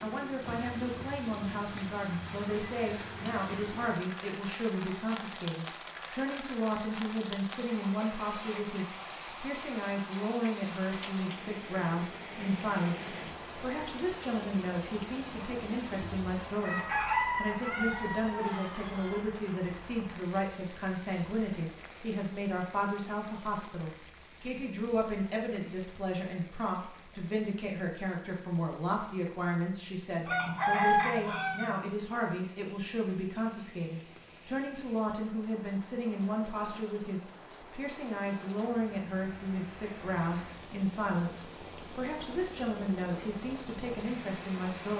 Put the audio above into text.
I wonder if I have no claim on the house and garden, though they say, now it is Harvey's, it will surely be confiscated. Turning to Lawton, who had been sitting in one posture with his piercing eyes lowering at her through his thick brows, in silence. Perhaps this gentleman knows. He seems to take an interest in my story. But I think Mr. Dunwoody has taken a liberty that exceeds the rights of consanguinity. He has made our father's house a hospital. Katy drew up in evident displeasure, and prompt to vindicate her character for more lofty acquirements, she said, though they say, now it is Harvey's, it will surely be confiscated. Turning to Lawton, who had been sitting in one posture with his piercing eyes lowering at her through his thick brows, in silence. Perhaps this gentleman knows. He seems to take an interest in my story.